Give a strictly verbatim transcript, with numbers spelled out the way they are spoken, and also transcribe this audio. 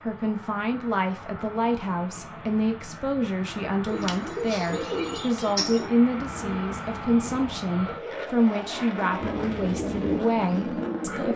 her confined life at the lighthouse and the exposure she underwent there resulted in the disease of consumption, from which she rapidly wasted away.